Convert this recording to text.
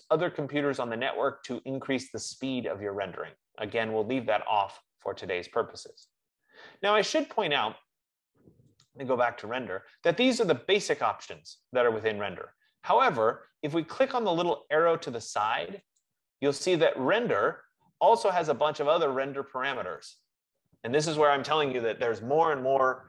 other computers on the network to increase the speed of your rendering. Again, we'll leave that off for today's purposes. Now, I should point out, and go back to render, that these are the basic options that are within render. However, if we click on the little arrow to the side, you'll see that render also has a bunch of other render parameters. And this is where I'm telling you that there's more and more